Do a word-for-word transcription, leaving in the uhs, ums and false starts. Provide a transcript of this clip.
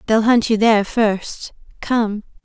They'll hunt you there first. Come.